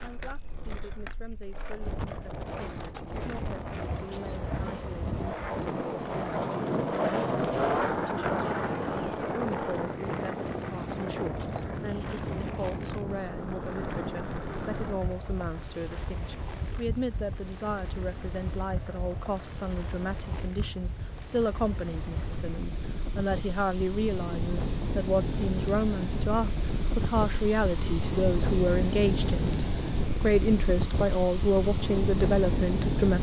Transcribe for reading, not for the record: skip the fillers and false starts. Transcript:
I'm glad to see that Miss Ramsay's brilliant success at Cambridge is not best left to remain an isolated instance of its own fault is that it is far too short, and this is a fault so rare in modern literature that it almost amounts to a distinction. We admit that the desire to represent life at all costs under dramatic conditions still accompanies Mr. Symonds, and that he hardly realizes that what seems romance to us was harsh reality to those who were engaged in it. Great interest by all who are watching the development of dramatic